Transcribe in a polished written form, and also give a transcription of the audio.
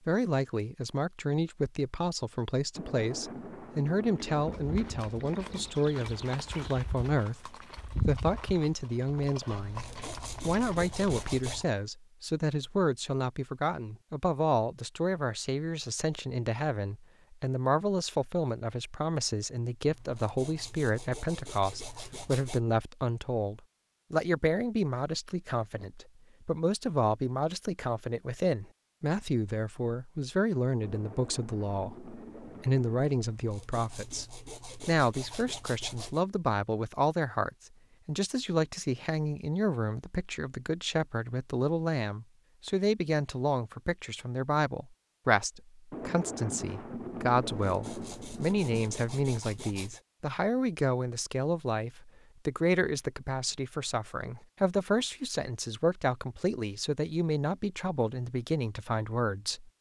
Very likely, as Mark journeyed with the apostle from place to place, and heard him tell and retell the wonderful story of his master's life on earth, the thought came into the young man's mind, why not write down what Peter says, so that his words shall not be forgotten? Above all, the story of our Savior's ascension into heaven, and the marvelous fulfillment of his promises in the gift of the Holy Spirit at Pentecost would have been left untold. Let your bearing be modestly confident, but most of all be modestly confident within. Matthew, therefore, was very learned in the books of the law, and in the writings of the old prophets. Now, these first Christians loved the Bible with all their hearts, and just as you like to see hanging in your room the picture of the Good Shepherd with the little lamb, so they began to long for pictures from their Bible. Rest, constancy, God's will. Many names have meanings like these. The higher we go in the scale of life, the greater is the capacity for suffering. Have the first few sentences worked out completely so that you may not be troubled in the beginning to find words.